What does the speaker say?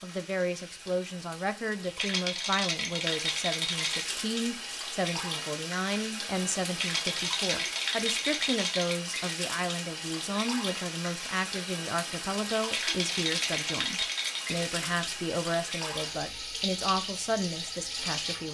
Of the various explosions on record, the 3 most violent were those of 1716, 1749, and 1754. A description of those of the island of Luzon, which are the most active in the archipelago, is here subjoined. It may perhaps be overestimated, but in its awful suddenness, this catastrophe